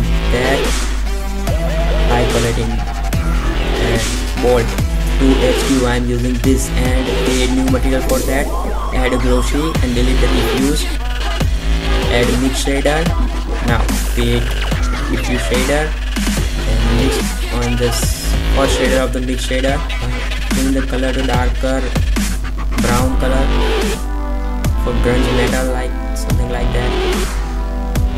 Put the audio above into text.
that high quality and bold 2HQ. I am using this and add new material for that. Add a glossy and delete the diffuse. Add mix shader. Now pick diffuse shader and mix on this first shader of the mix shader. Bring the color to darker brown color for grunge metal, like something like that.